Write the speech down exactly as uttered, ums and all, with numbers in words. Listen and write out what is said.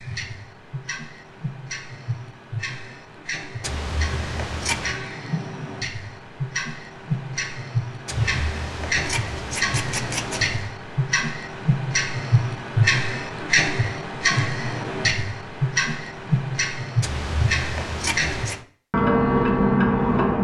(no speech)